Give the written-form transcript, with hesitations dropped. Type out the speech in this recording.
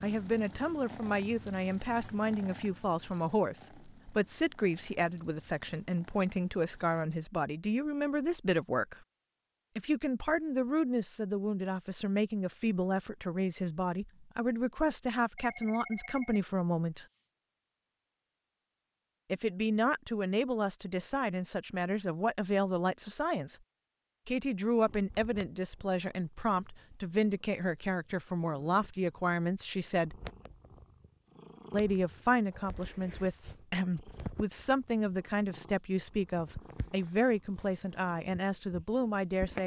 I have been a tumbler from my youth, and I am past minding a few falls from a horse. But, Sitgreaves," he added with affection, and pointing to a scar on his body, "do you remember this bit of work?" "If you can pardon the rudeness," said the wounded officer, making a feeble effort to raise his body, "I would request to have Captain Lawton's company for a moment." "If it be not to enable us to decide in such matters, of what avail the lights of science?" Katy drew up in evident displeasure, and prompt to vindicate her character for more lofty acquirements, she said, "Lady of fine accomplishments, with something of the kind of step you speak of, a very complacent eye, and as to the bloom, I dare say